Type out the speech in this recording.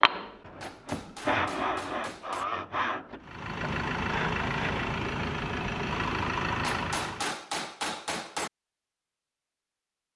(no speech)